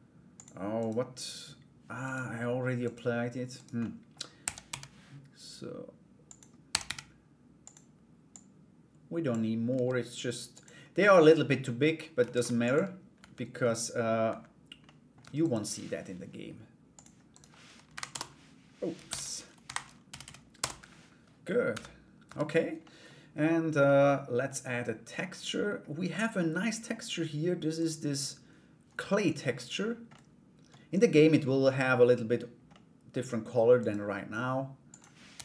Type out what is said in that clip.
Oh, what? Ah, I already applied it. So we don't need more. It's just they are a little bit too big, but it doesn't matter because you won't see that in the game. Oops. Good. Okay. And let's add a texture. We have a nice texture here. This is this clay texture. In the game it will have a little bit different color than right now.